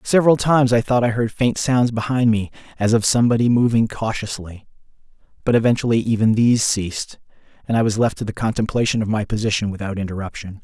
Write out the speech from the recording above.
Several times I thought I heard faint sounds behind me, as of somebody moving cautiously. But eventually even these ceased, and I was left to the contemplation of my position without interruption.